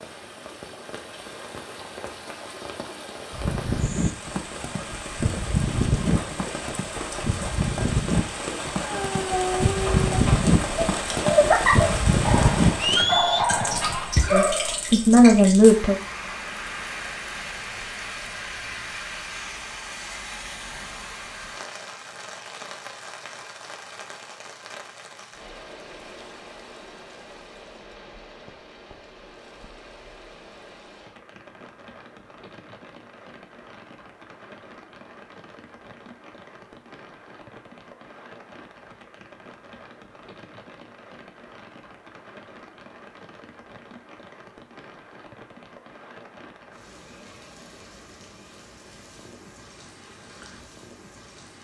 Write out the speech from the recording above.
None of them moved.